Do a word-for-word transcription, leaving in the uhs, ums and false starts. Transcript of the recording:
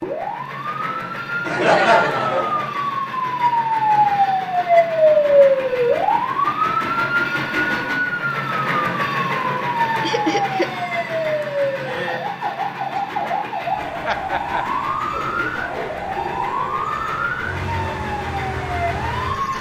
(no speech)